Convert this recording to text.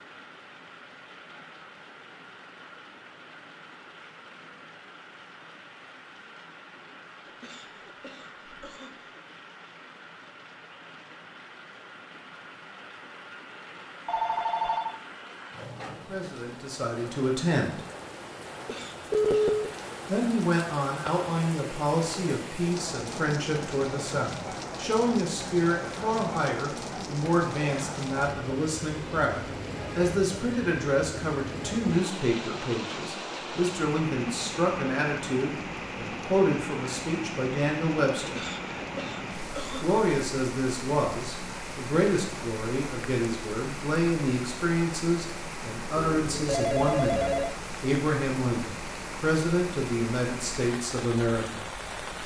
The president decided to attend. Then he went on outlining the policy of peace and friendship toward the South, showing a spirit far higher and more advanced than that of the listening crowd. As this printed address covered 2 newspaper pages, Mr. Lincoln struck an attitude and quoted from a speech by Daniel Webster. Glorious as this was, the greatest glory of Gettysburg lay in the experiences and utterances of one man, Abraham Lincoln, President of the United States of America.